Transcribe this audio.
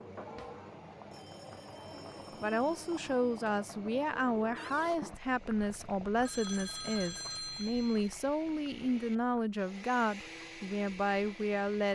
But it also shows us where our highest happiness or blessedness is, namely solely in the knowledge of God, whereby we are led